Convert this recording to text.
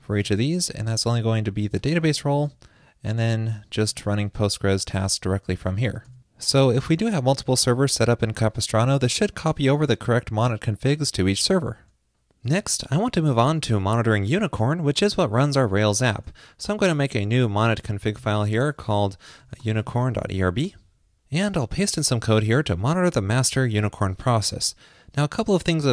for each of these, and that's only going to be the database role, and then just running Postgres tasks directly from here. So if we do have multiple servers set up in Capistrano, this should copy over the correct Monit configs to each server. Next, I want to move on to monitoring Unicorn, which is what runs our Rails app. So I'm going to make a new Monit config file here called unicorn.erb, and I'll paste in some code here to monitor the master Unicorn process. Now, a couple of things